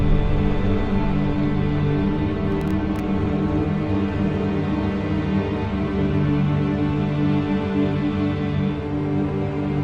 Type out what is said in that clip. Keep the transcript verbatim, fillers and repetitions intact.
(no speech)